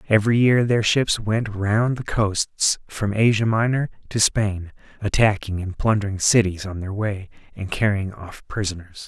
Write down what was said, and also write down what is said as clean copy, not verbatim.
Every year their ships went round the coasts from Asia Minor to Spain, attacking and plundering cities on their way and carrying off prisoners.